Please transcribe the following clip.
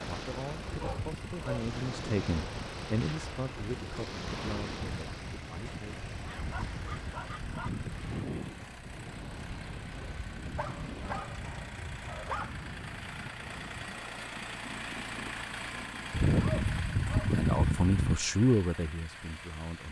After all, it is possible an agent is taken, and it is thought the written copy could now appear. And out for me for sure whether he has been drowned or